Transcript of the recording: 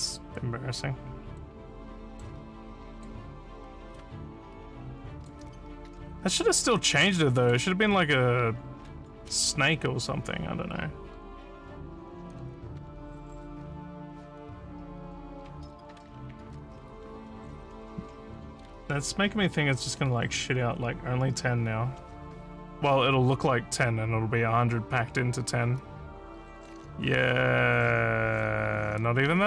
It's embarrassing. I should have still changed it though. It should have been like a snake or something. I don't know. That's making me think it's just gonna like shit out like only 10 now. Well, it'll look like 10 and it'll be 100 packed into 10. Yeah, not even that.